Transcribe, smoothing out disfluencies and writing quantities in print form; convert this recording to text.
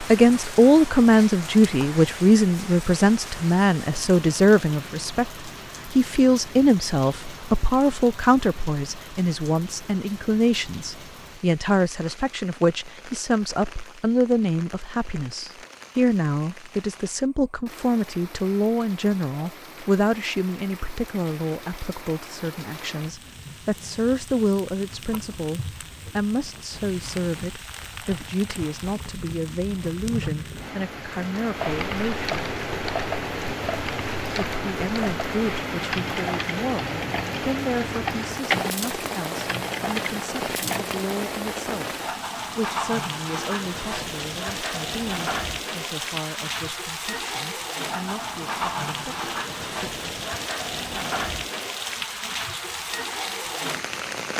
Against all the commands of duty which reason represents to man as so deserving of respect, he feels in himself a powerful counterpoise in his wants and inclinations, the entire satisfaction of which he sums up under the name of happiness. Here now, it is the simple conformity to law in general, without assuming any particular law applicable to certain actions, that serves the will of its principle, and must so serve it, if duty is not to be a vain delusion and a chimerical nature. The preeminent good which we call moral can therefore consist in nothing else than the conception of law in itself, which certainly is only possible in a rational being, in so far as this conception and not the expected effect of the